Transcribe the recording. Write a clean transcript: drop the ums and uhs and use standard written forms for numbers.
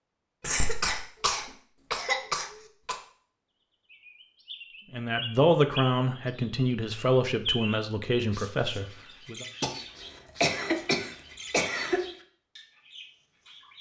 And that though the Crown had continued his fellowship to him as Lucasian professor,